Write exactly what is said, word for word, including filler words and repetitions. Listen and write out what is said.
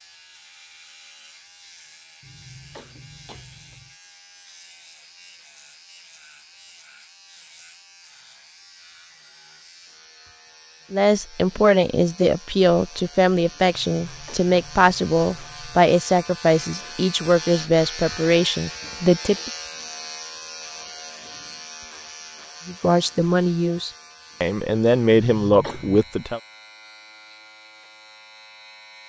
Less important is the appeal to family affection to make possible by it sacrifices each worker's best preparation. The tip regards the money use and then made him look with the tele